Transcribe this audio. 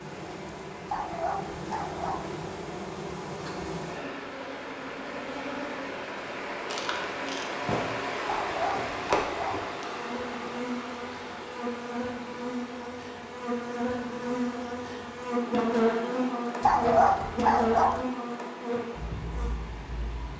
(no speech)